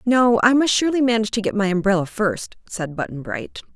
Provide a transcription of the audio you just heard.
"No, I must surely manage to get my umbrella first," said Button-Bright.